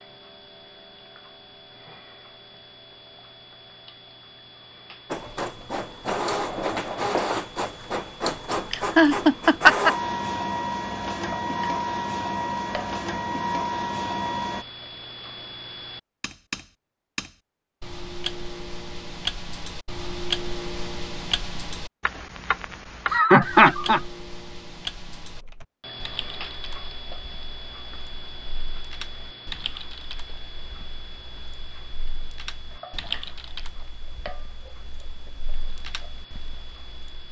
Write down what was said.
(no speech)